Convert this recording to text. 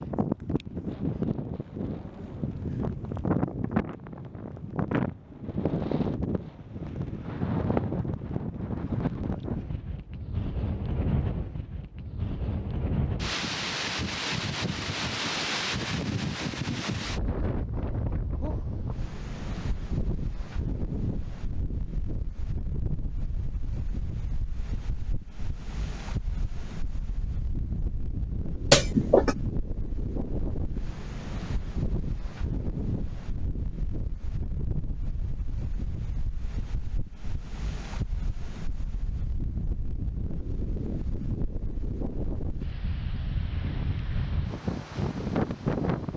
(no speech)